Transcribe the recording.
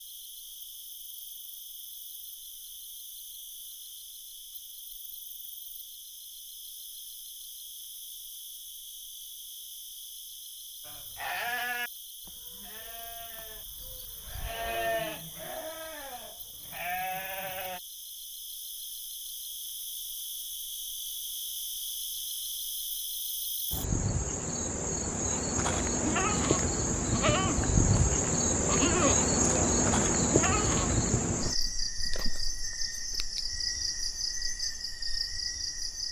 (no speech)